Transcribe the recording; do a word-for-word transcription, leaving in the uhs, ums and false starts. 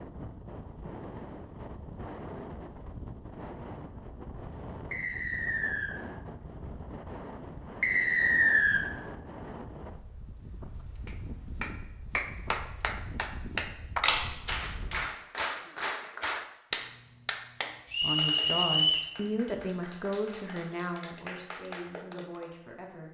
On his jaws, knew that they must go to her now or stay through the voyage forever.